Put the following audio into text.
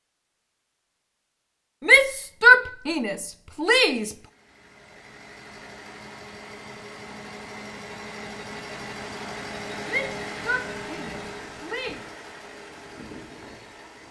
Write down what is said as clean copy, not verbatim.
Mr. Penis, please.